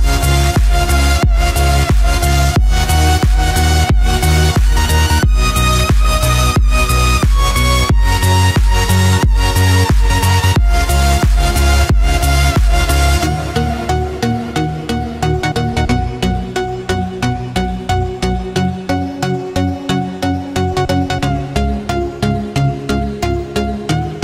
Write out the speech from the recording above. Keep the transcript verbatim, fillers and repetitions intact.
(no speech)